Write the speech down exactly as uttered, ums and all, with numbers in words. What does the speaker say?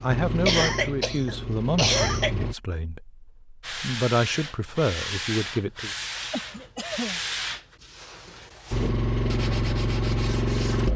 "I have no right to refuse for the monastery," he explained. "But I should prefer if you would give it to..."